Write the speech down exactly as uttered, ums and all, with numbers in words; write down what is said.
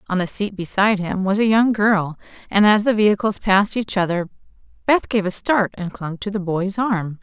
On the seat beside him was a young girl, and as the vehicles passed each other, Beth gave a start and clung to the boy's arm.